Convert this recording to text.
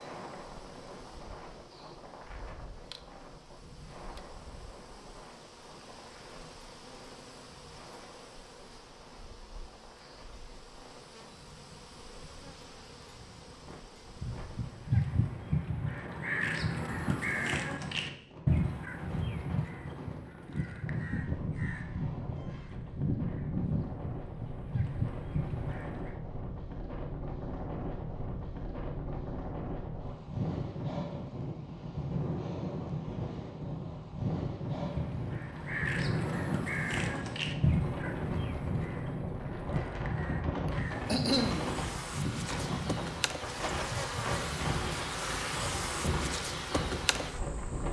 (no speech)